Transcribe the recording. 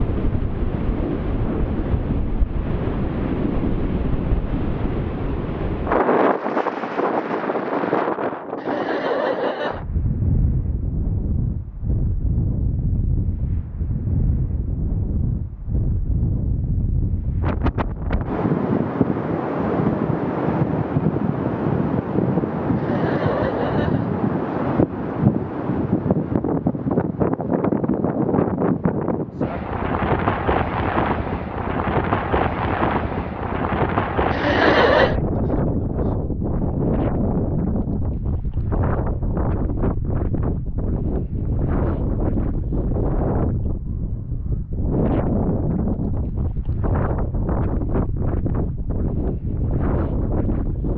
(no speech)